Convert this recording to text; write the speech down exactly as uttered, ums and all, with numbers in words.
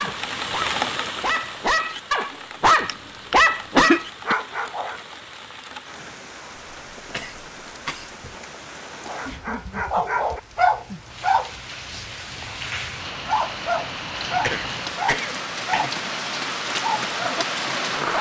(no speech)